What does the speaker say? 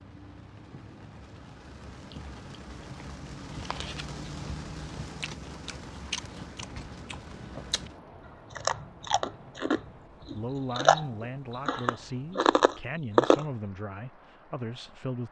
Low-lying, landlocked little seas, canyons, some of them dry, others filled with